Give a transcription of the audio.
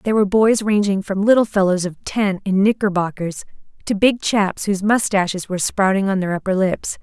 There were boys ranging from little fellows of 10 in knickerbockers to big chaps whose mustaches were sprouting on their upper lips.